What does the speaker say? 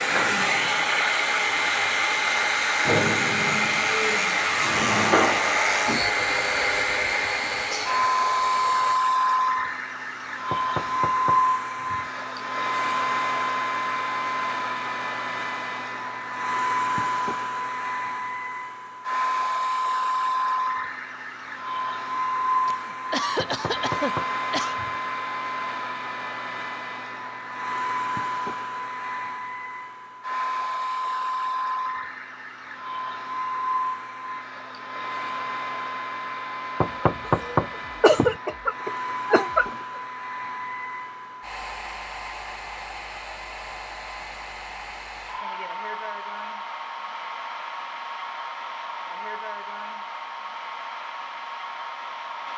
Gonna get a hairdryer going. A hairdryer going.